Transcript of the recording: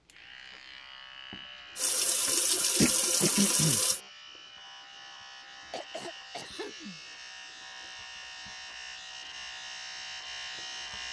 (no speech)